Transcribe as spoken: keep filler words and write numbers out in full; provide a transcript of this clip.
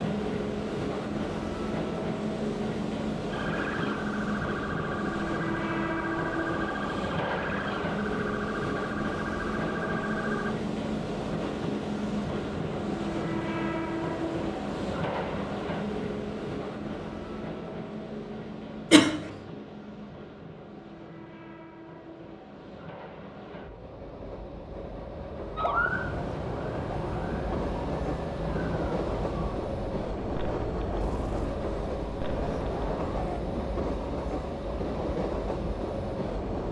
(no speech)